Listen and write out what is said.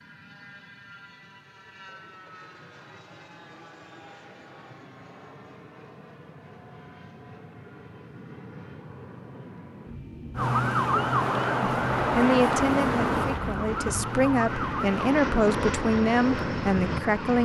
And the attendant had frequently to spring up and interpose between them and the crackling